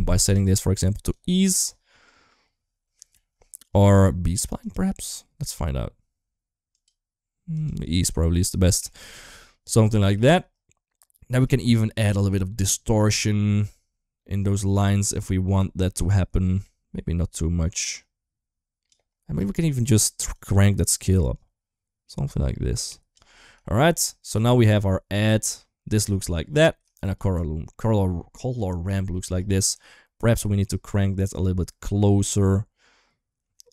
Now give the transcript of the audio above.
by setting this, for example, to ease or B-spline, perhaps. Let's find out. Ease probably is the best. Something like that. Now we can even add a little bit of distortion in those lines if we want that to happen. Maybe not too much. I mean, we can even just crank that scale up. Something like this. Alright, so now we have our ad. This looks like that. And a color ramp looks like this. Perhaps we need to crank that a little bit closer.